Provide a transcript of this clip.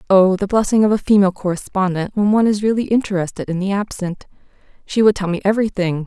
Oh, the blessing of a female correspondent when one is really interested in the absent. She would tell me everything,